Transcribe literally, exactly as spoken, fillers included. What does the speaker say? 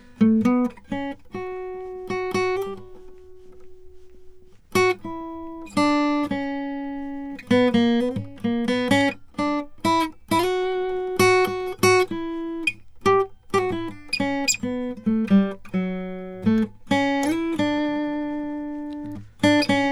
(no speech)